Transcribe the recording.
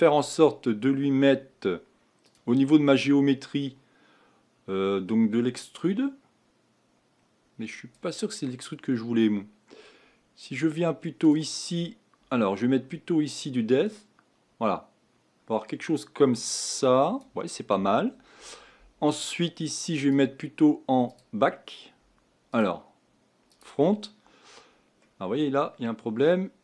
faire en sorte de lui mettre au niveau de ma géométrie donc de l'extrude. Mais je suis pas sûr que c'est l'extrude que je voulais. Moi. Si je viens plutôt ici, alors je vais mettre plutôt ici du depth. Voilà. On va avoir quelque chose comme ça. Ouais, c'est pas mal. Ensuite, ici, je vais mettre plutôt en back. Alors, front. Alors, vous voyez, là, il y a un problème.